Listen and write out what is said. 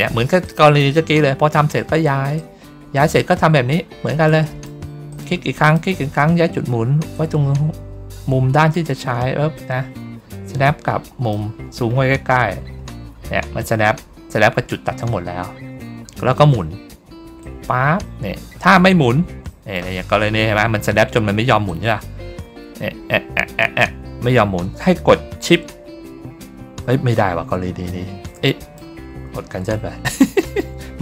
เนี่ยเหมือนกับกรณีเมื่อกี้เลยพอทำเสร็จก็ย้ายเสร็จก็ทำแบบนี้เหมือนกันเลยคลิกอีกครั้งย้ายจุดหมุนไว้ตรงมุมด้านที่จะใช้นะ snap กับมุมสูงไว้ใกล้ๆเนี่ยมัน snap กับจุดตัดทั้งหมดแล้วก็หมุนปั๊บเนี่ยถ้าไม่หมุนเนี่ยอย่างกรณีเห็นไหมมัน snap จนมันไม่ยอมหมุนใช่ไหมเนี่ยไม่ยอมหมุนให้กดชิปไม่ได้ว่ะกรณีนี้กด cancel ไป